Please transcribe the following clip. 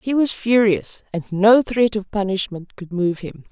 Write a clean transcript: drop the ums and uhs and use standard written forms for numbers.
He was furious, and no threat of punishment could move him.